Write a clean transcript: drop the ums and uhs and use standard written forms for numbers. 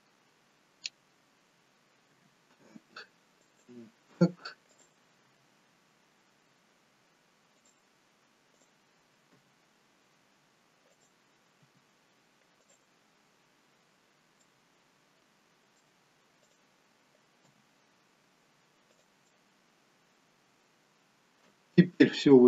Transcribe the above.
Теперь все